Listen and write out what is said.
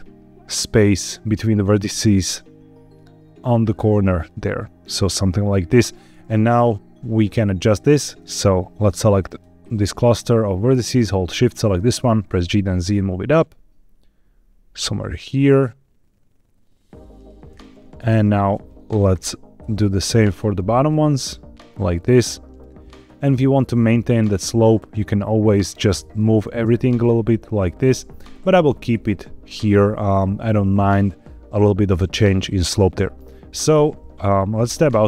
space between the vertices on the corner there. So something like this. And now we can adjust this. So let's select this cluster of vertices, hold Shift, select this one, press G then Z and move it up somewhere here. And now let's do the same for the bottom ones, like this. And if you want to maintain that slope, you can always just move everything a little bit like this, but I will keep it here. I don't mind a little bit of a change in slope there. So let's step out